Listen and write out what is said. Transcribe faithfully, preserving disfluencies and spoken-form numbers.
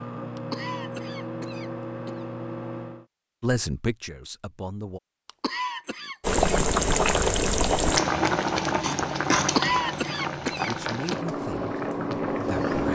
Pleasant pictures upon the wall. Which made me think that